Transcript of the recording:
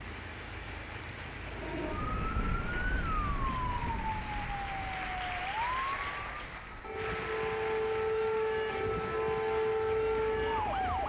(no speech)